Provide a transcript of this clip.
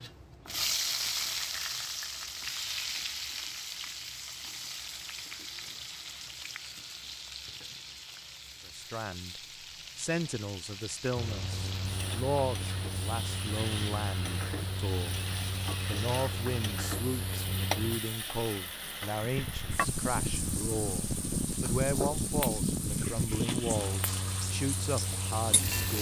Strand, sentinels of the stillness, lords of the last lone land tall. The north wind swoops from the brooding cold, and our ancients crash and roar. But where one falls from the crumbling walls, shoots up a hard score.